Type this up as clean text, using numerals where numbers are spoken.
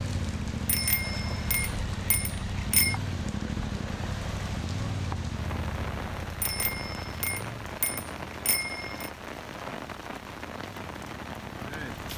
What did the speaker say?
(no speech)